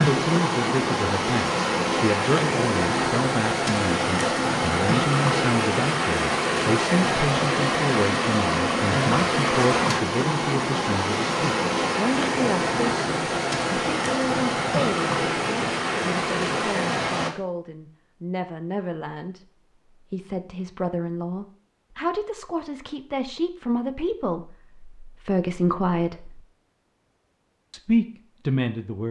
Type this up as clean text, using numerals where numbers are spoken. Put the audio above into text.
Totally horrific of events, the observed warriors fell back to management, and arranging themselves about there, they sent patiently to await the moment when it might be brought the divinity of the stranger to speak. When did they are patient? I think they were very happy. Gold in Neverland, he said to his brother-in-law. How did the squatters keep their sheep from other people? Fergus inquired. Speak, demanded the